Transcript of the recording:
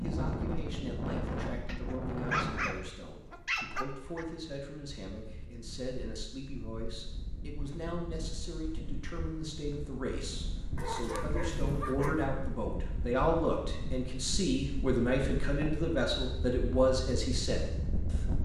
His occupation at life attracted the roving eyes of Featherstone. He poked forth his head from his hammock and said in a sleepy voice, "It was now necessary to determine the state of the race." So Featherstone ordered out the boat. They all looked and could see, where the knife had cut into the vessel, that it was as he said.